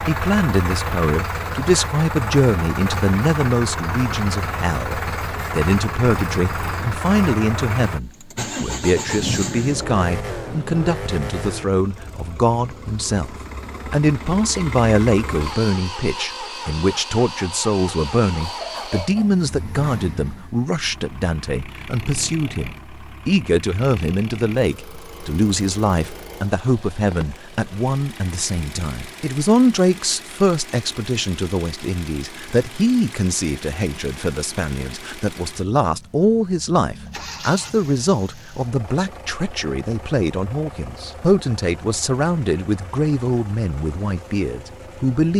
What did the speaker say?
He planned in this poem to describe a journey into the nethermost regions of hell, then into purgatory, and finally into heaven, where Beatrice should be his guide and conduct him to the throne of God himself. And in passing by a lake of burning pitch, in which tortured souls were burning, the demons that guarded them rushed at Dante and pursued him, eager to hurl him into the lake, to lose his life and the hope of heaven at one and the same time. It was on Drake's first expedition to the West Indies that he conceived a hatred for the Spaniards that was to last all his life, as the result of the black treachery they played on Hawkins. Potentate was surrounded with grave old men with white beards, who believed